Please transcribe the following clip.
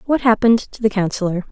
What happened to the counselor?